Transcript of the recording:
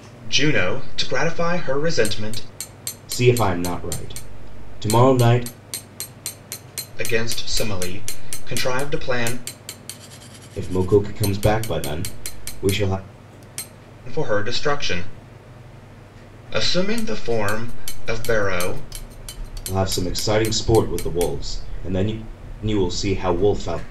Juno, to gratify her resentment. See if I am not right. Tomorrow night, against Semele, contrived a plan. If Mokoki comes back by then, we shall have for her destruction. Assuming the form of Barrow, we'll have some exciting sport with the wolves, and then you will see how Wolf out.